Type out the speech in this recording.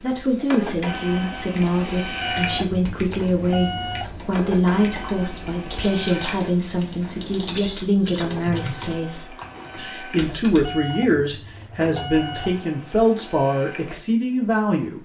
"That will do, thank you," said Margaret, and she went quickly away, while delight caused by the pleasure of having something to give yet lingered on Mary's face. In 2 or 3 years has been taken feldspar exceeding in value,